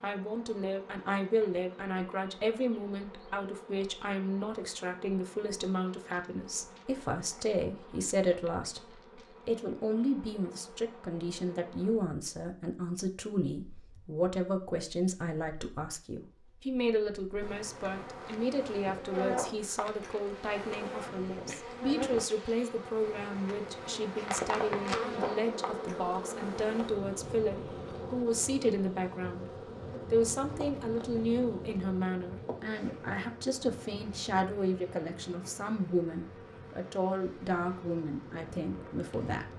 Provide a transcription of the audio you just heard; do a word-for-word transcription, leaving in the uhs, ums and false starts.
I want to live and I will live, and I grudge every moment out of which I am not extracting the fullest amount of happiness. "If I stay," he said at last, "it will only be on the strict condition that you answer, and answer truly, whatever questions I like to ask you." He made a little grimace, but immediately afterwards he saw the cold tightening of her lips. Beatrice replaced the program which she'd been studying on the ledge of the box and turned towards Philip, who was seated in the background. There was something a little new in her manner. "And I have just a faint, shadowy recollection of some woman, a tall, dark woman, I think, before that."